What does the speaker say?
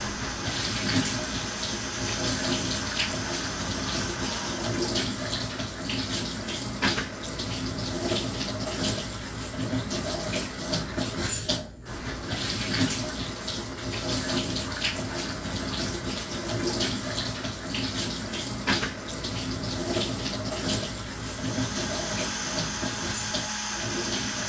(no speech)